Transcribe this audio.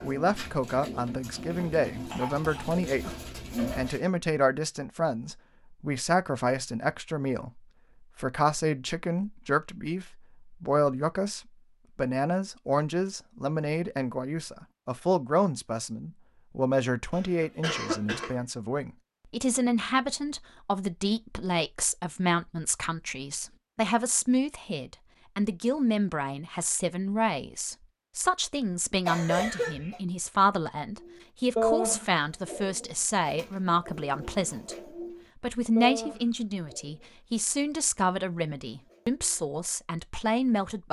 We left Coca on Thanksgiving Day, November 28th, and to imitate our distant friends, we sacrificed an extra meal. Fricasseed chicken, jerked beef, boiled yuccas, bananas, oranges, lemonade, and guayusa. A full-grown specimen will measure 28 inches in expansive wing. It is an inhabitant of the deep lakes of mountainous countries. They have a smooth head, and the gill membrane has 7 rays. Such things being unknown to him in his fatherland, he of course found the first essay remarkably unpleasant. But with native ingenuity, he soon discovered a remedy: shrimp sauce and plain melted butter.